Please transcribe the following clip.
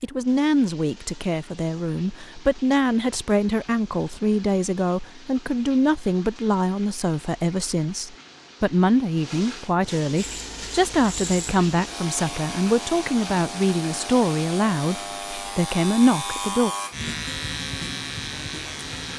It was Nan's week to care for their room, but Nan had sprained her ankle 3 days ago and could do nothing but lie on the sofa ever since. But Monday evening, quite early, just after they'd come back from supper and were talking about reading a story aloud, there came a knock at the door.